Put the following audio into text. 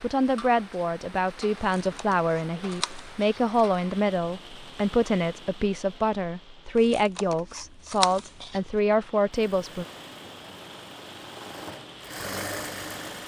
Put on the breadboard about 2 pounds of flour in a heap. Make a hollow in the middle, and put in it a piece of butter, 3 egg yolks, salt, and 3 or 4 tablespoons.